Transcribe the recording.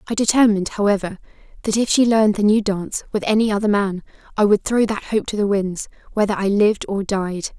I determined, however, that if she learned the new dance with any other man, I would throw that hope to the winds, whether I lived or died.